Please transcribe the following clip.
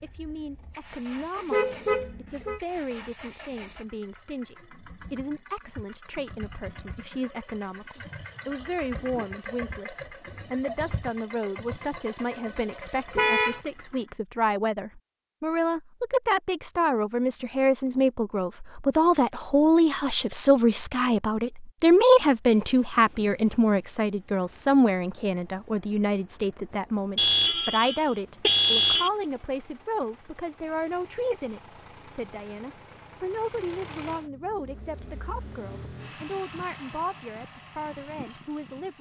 If you mean economical, it's a very different thing from being stingy. It is an excellent trait in a person if she is economical. It was very warm and windless, and the dust on the road was such as might have been expected after 6 weeks of dry weather. Marilla, look at that big star over Mr. Harrison's maple grove, with all that holy hush of silvery sky about it. There may have been 2 happier and more excited girls somewhere in Canada or the United States at that moment, but I doubt it. We're calling a place a grove because there are no trees in it, said Diana, for nobody lives along the road except the Copp girls and old Martin Bobbier at the farther end, who is a liberal.